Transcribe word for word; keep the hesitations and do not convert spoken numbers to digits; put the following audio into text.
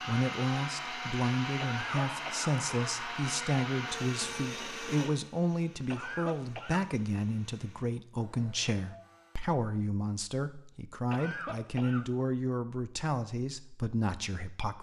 When at last, blinded and half senseless, he staggered to his feet, it was only to be hurled back again into the great oaken chair. "Power, you monster!" he cried. "I can endure your brutalities, but not your hypocrisy."